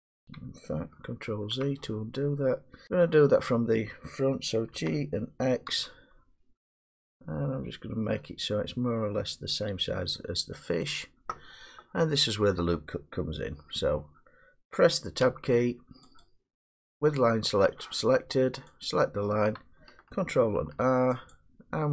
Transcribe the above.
In fact, Control Z to undo that. I'm going to do that from the front, so G and X, and I'm just going to make it so it's more or less the same size as the fish, and this is where the loop cut comes in. So press the tab key, with line selected, select the line, Control and R, and